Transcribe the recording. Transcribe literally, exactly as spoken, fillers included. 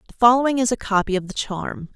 The following is a copy of the charm.